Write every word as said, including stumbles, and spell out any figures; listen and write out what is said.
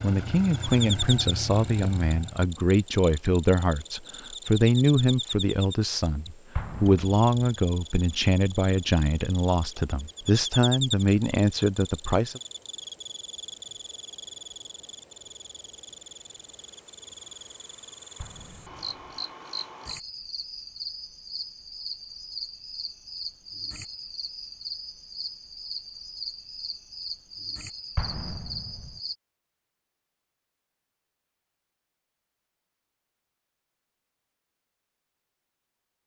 When the king and queen and princess saw the young man, a great joy filled their hearts, for they knew him for the eldest son, who had long ago been enchanted by a giant and lost to them. This time the maiden answered that the price of